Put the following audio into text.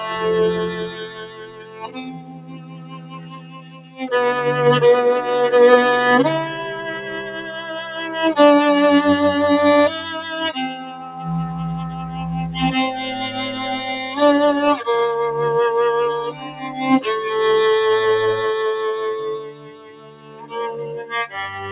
(no speech)